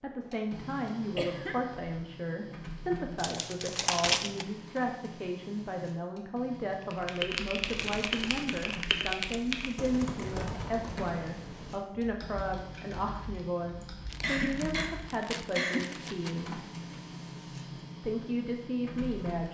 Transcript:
At the same time you will, of course, I am sure, sympathize with us all in the distress occasioned by the melancholy death of our late most obliging member, Mr. Duncan Dennismuir, Esquire, of Drumnachroag and Auchnagore, whom we never have had the pleasure of seeing. Think you deceive me, Madge?